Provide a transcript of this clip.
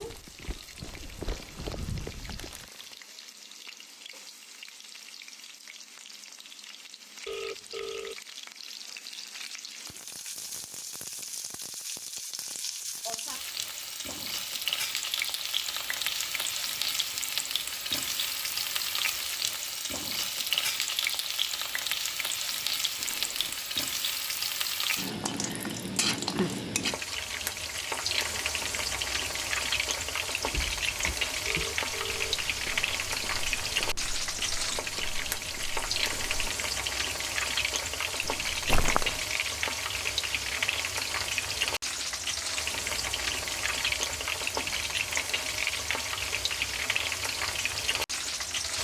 (no speech)